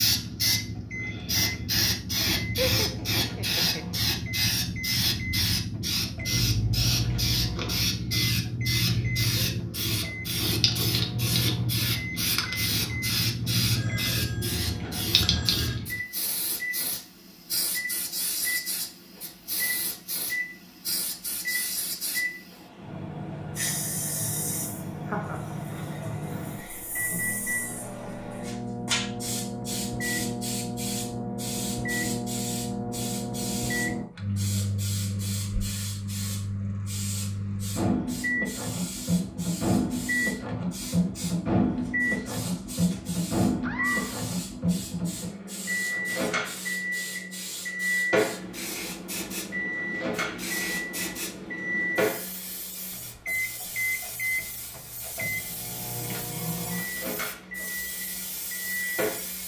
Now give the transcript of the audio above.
(no speech)